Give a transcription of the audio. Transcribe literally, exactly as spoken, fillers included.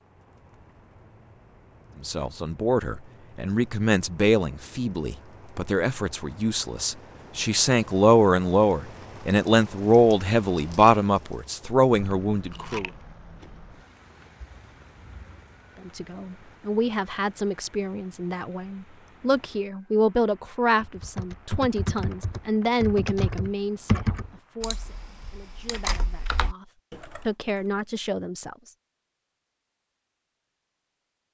themselves on board her and recommenced bailing feebly, but their efforts were useless. She sank lower and lower, and at length rolled heavily bottom upwards, throwing her wounded crew. Them to go, and we have had some experience in that way. Look here, we will build a craft of some twenty tons, and then we can make a mainsail, a foresail, and a jib out of that cloth. Took care not to show themselves.